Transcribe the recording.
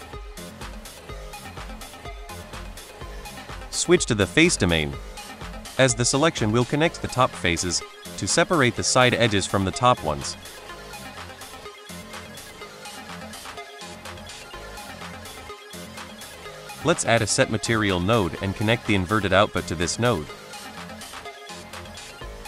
Switch to the face domain, as the selection will connect the top faces to separate the side edges from the top ones. Let's add a set material node and connect the inverted output to this node.